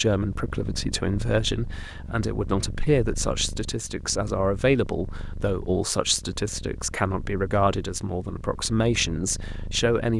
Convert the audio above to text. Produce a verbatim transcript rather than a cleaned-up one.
German proclivity to inversion, and it would not appear that such statistics as are available, though all such statistics cannot be regarded as more than approximations, show any